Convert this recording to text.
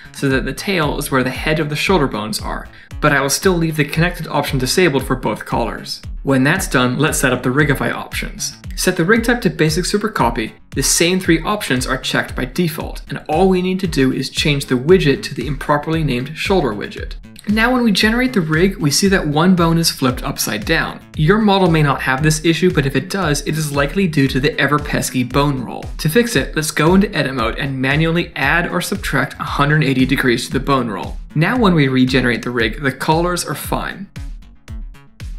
so that the tail is where the head of the shoulder bones are, but I will still leave the connected option disabled for both collars. When that's done, let's set up the Rigify options. Set the rig type to basic super copy. The same 3 options are checked by default, and all we need to do is change the widget to the improperly named shoulder widget. Now when we generate the rig, we see that one bone is flipped upside down. Your model may not have this issue, but if it does, it is likely due to the ever pesky bone roll. To fix it, let's go into edit mode and manually add or subtract 180 degrees to the bone roll. Now when we regenerate the rig, the collars are fine.